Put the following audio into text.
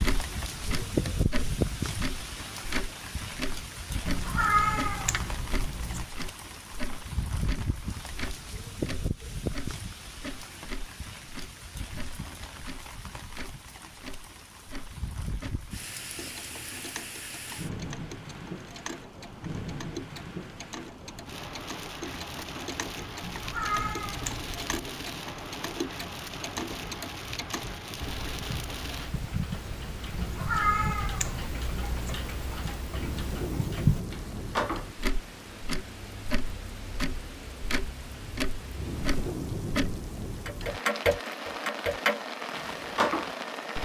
(no speech)